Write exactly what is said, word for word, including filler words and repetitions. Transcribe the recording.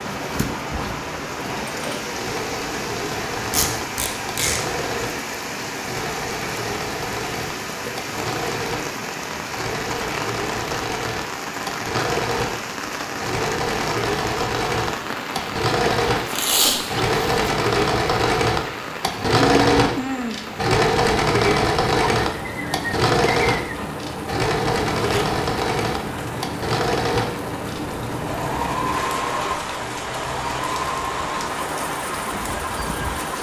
(no speech)